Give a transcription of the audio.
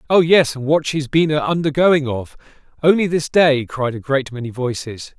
Oh yes, and what she's been undergoing of. Only this day, cried a great many voices.